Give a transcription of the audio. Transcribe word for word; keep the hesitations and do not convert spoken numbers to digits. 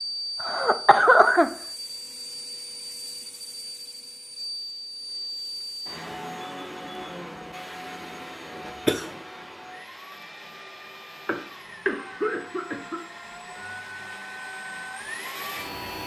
(no speech)